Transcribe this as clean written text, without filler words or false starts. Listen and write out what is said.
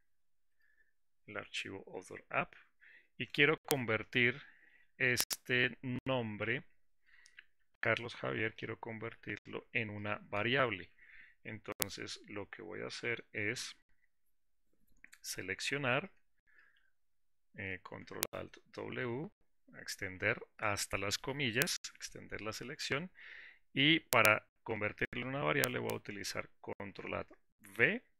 el archivo Other App, y quiero convertir este nombre, Carlos Javier, quiero convertirlo en una variable. Entonces lo que voy a hacer es seleccionar, Control Alt W, extender hasta las comillas, extender la selección, y para convertirlo en una variable voy a utilizar Control Alt V